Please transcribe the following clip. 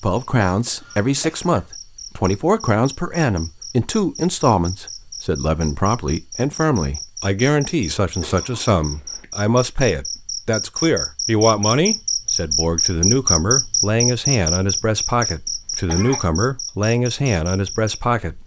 12 crowns every 6 months, 24 crowns per annum, in 2 installments," said Levin promptly and firmly. "I guarantee such and such a sum. I must pay it. That's clear. You want money?" said Borg to the newcomer, laying his hand on his breast pocket.